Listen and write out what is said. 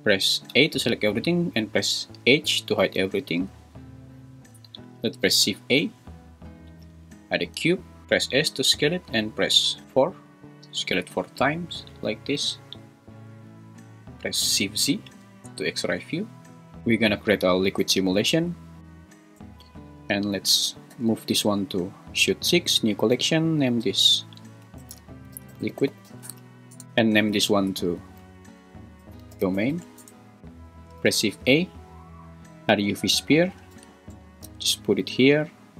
Press A to select everything and press H to hide everything. Let's press Shift A. Add a cube. Press S to scale it and press 4. Scale it 4 times like this. Press Shift Z to extrude view. We're gonna create a liquid simulation. And let's move this one to Shoot 6, new collection, name this liquid. And name this one to domain. Press Shift A. Add UV sphere. Just put it here